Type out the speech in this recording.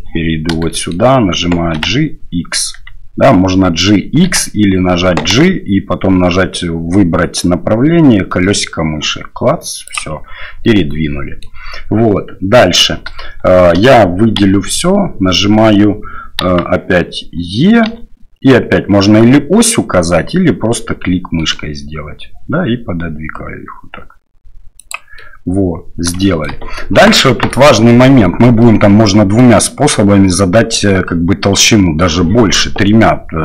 перейду вот сюда, нажимаю GX. Да, можно GX или нажать G и потом нажать выбрать направление колесико мыши. Клац, все, передвинули. Вот, дальше я выделю все, нажимаю опять E. И опять можно или ось указать, или просто клик мышкой сделать. Да, и пододвигаю их вот так. Вот, сделали. Дальше тут важный момент. Мы будем там, можно двумя способами задать как бы толщину, даже больше, 3.